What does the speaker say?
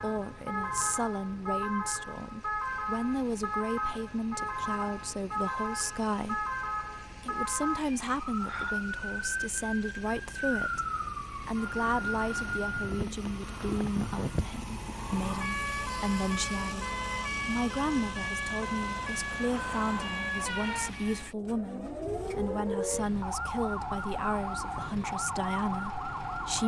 or in a sullen rainstorm, when there was a grey pavement of clouds over the whole sky, it would sometimes happen that the winged horse descended right through it, and the glad light of the upper region would gleam over him, maiden. And then she added, "My grandmother has told me that this clear fountain was once a beautiful woman, and when her son was killed by the arrows of the huntress Diana, she